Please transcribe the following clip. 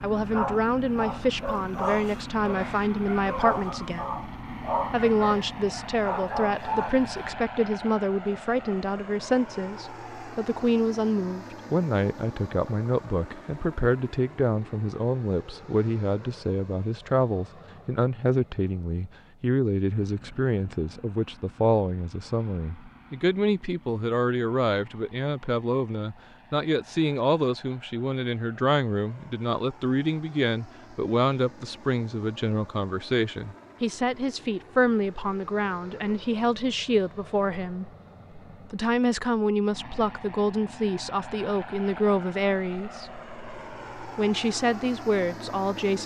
I will have him drowned in my fish pond the very next time I find him in my apartments again. Having launched this terrible threat, the prince expected his mother would be frightened out of her senses, but the queen was unmoved. One night I took out my notebook and prepared to take down from his own lips what he had to say about his travels, and unhesitatingly he related his experiences, of which the following is a summary. A good many people had already arrived, but Anna Pavlovna, not yet seeing all those whom she wanted in her drawing room, did not let the reading begin, but wound up the springs of a general conversation. He set his feet firmly upon the ground, and he held his shield before him. The time has come when you must pluck the golden fleece off the oak in the grove of Ares. When she said these words, all Jason